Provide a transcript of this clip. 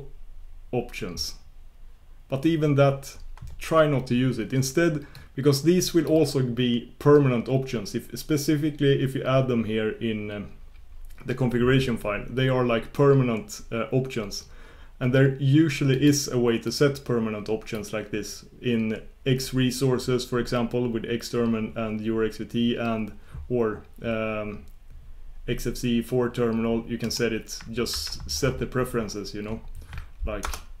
options. But even that, try not to use it. Instead, because these will also be permanent options, specifically if you add them here in the configuration file, they are like permanent options. And there usually is a way to set permanent options like this in X resources, for example, with Xterm and URXVT and or XFCE 4 terminal. You can set it, just set the preferences, you know, like